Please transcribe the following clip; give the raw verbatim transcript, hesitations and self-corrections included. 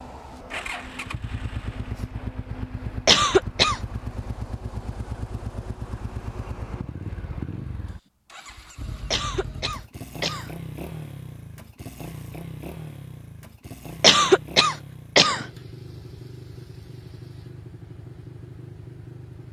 (no speech)